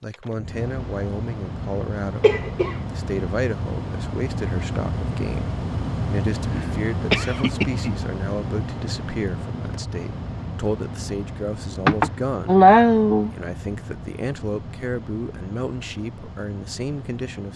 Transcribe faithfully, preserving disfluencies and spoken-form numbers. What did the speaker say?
Like Montana, Wyoming, and Colorado, the state of Idaho has wasted her stock of game, and it is to be feared that several species are now about to disappear from that state. I'm told that the sage grouse is almost gone. Hello. And I think that the antelope, caribou, and mountain sheep are in the same condition of